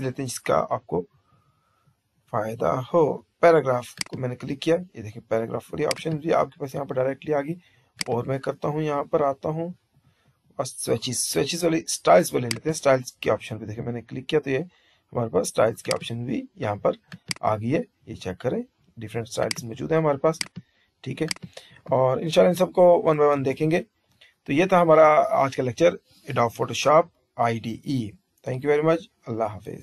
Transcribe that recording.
लेते हैं जिसका आपको फायदा हो। पैराग्राफ को मैंने क्लिक किया, ये देखिए पैराग्राफ वाली ऑप्शन भी आपके पास यहाँ पर डायरेक्टली आ गई। और मैं करता हूँ यहाँ पर आता हूँ और स्वेचेस वाली स्टाइल्स पर ले लेते हैं। स्टाइल्स के ऑप्शन पे देखिए मैंने क्लिक किया तो ये हमारे पास स्टाइल्स के ऑप्शन भी यहाँ पर आ गई है। ये चेक करें, डिफरेंट स्टाइल्स मौजूद है हमारे पास, ठीक है। और इंशाल्लाह इन सबको वन बाय वन देखेंगे। तो ये था हमारा आज का lecture adobe Photoshop IDE। Thank you very much. Allah Hafiz.